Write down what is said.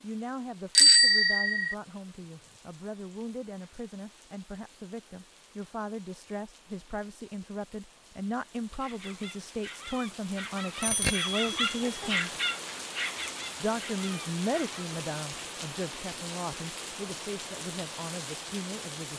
You now have the fruits of rebellion brought home to you, a brother wounded and a prisoner, and perhaps a victim, your father distressed, his privacy interrupted, and not improbably his estates torn from him on account of his loyalty to his king. Doctor means medically, madame, observed Captain Lawton, with a face that would have honored the funeral of his